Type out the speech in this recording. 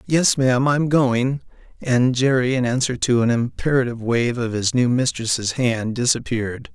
"Yes, ma'am, I'm going," and Jerry, in answer to an imperative wave of his new mistress's hand, disappeared.